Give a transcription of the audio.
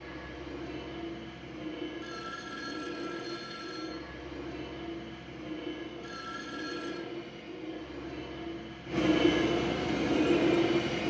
(no speech)